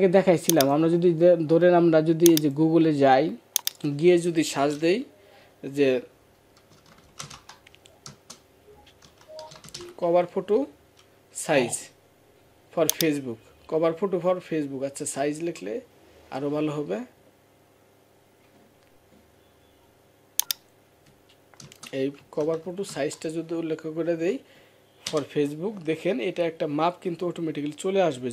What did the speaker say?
দেখাইছিলাম আমরা যদি ধরেন আমরা যদি এই যে গুগলে যাই, গিয়ে যদি সার্চ দেই যে cover photo size for Facebook, cover photo for Facebook, আচ্ছা সাইজ লিখলে আরো ভালো হবে। এই কভার ফটো সাইজটা যদি উল্লেখ করে দেই ফর ফেসবুক, দেখেন এটা একটা মাপ কিন্তু অটোমেটিক্যালি চলে আসবে।